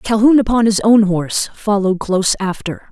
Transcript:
Calhoun, upon his own horse, followed close after.